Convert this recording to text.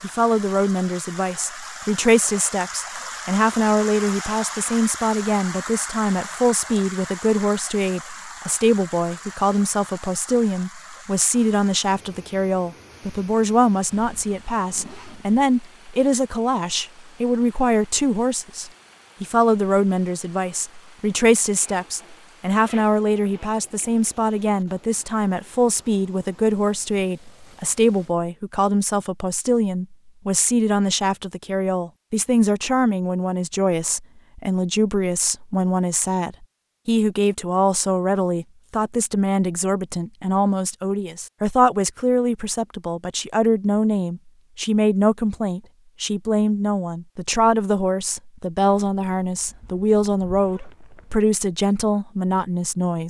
He followed the road mender's advice, retraced his steps, and half an hour later he passed the same spot again, but this time at full speed with a good horse to aid. A stable boy, who called himself a postilion, was seated on the shaft of the carriole, but the bourgeois must not see it pass, and then, it is a calash. It would require 2 horses. He followed the road mender's advice, retraced his steps, and half an hour later he passed the same spot again, but this time at full speed with a good horse to aid. A stable boy, who called himself a postilion, was seated on the shaft of the carriole. These things are charming when one is joyous, and lugubrious when one is sad. He who gave to all so readily thought this demand exorbitant and almost odious. Her thought was clearly perceptible, but she uttered no name. She made no complaint. She blamed no one. The trot of the horse, the bells on the harness, the wheels on the road, produced a gentle, monotonous noise.